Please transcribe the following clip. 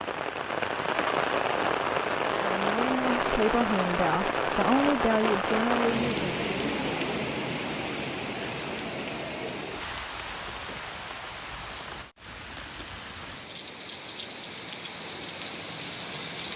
Table handbell. The only bell you generally use.